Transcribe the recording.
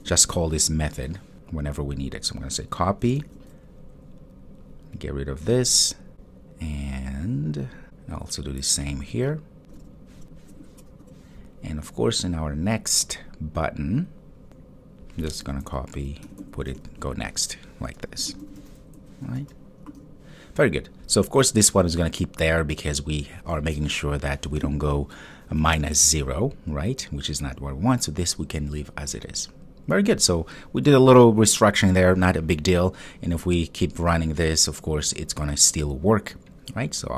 just call this method whenever we need it. So I'm going to say copy, get rid of this, and I'll also do the same here. And of course, in our next button, I'm just going to copy, go next, like this. All right. Very good. So of course, this one is going to keep there because we are making sure that we don't go -0, right? Which is not what we want. So this we can leave as it is. Very good. So we did a little restructuring there, not a big deal. And if we keep running this, of course, it's going to still work, right? So